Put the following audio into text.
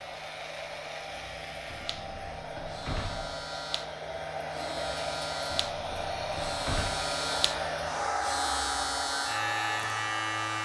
(no speech)